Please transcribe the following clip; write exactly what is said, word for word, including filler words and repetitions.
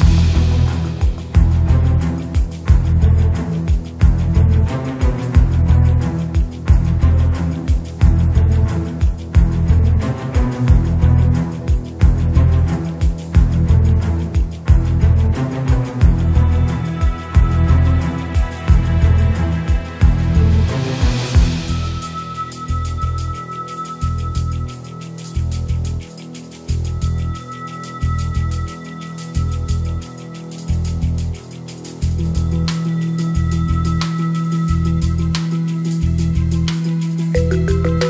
(no speech)